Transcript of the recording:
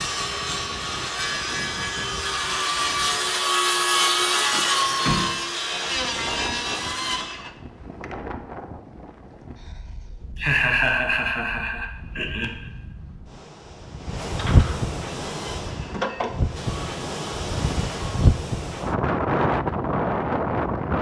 (no speech)